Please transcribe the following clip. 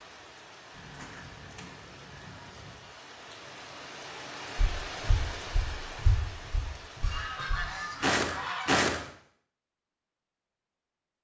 (no speech)